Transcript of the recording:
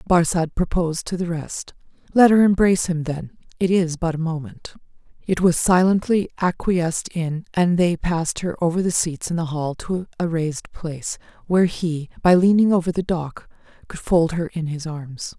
Barsad proposed to the rest. "Let her embrace him, then. It is but a moment." It was silently acquiesced in, and they passed her over the seats in the hall to a raised place, where he, by leaning over the dock, could fold her in his arms.